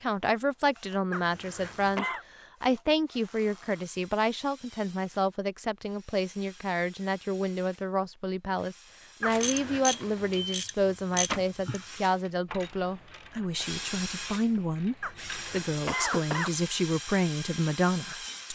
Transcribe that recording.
Count, I've reflected on the matter," said Franz. "I thank you for your courtesy, but I shall content myself with accepting a place in your carriage and at your window at the Rospoli Palace, and I leave you at liberty to dispose of my place at the Piazza del Popolo." "I wish you would try to find one," the girl exclaimed, as if she were praying to the Madonna.